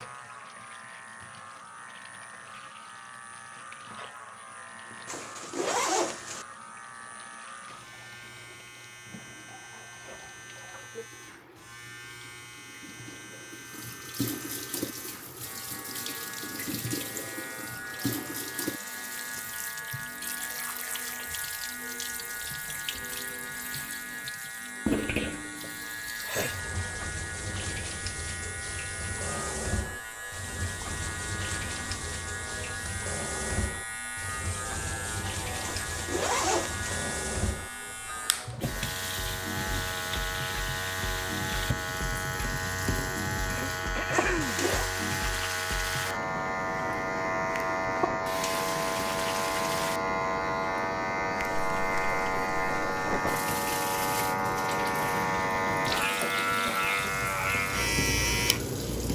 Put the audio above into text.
(no speech)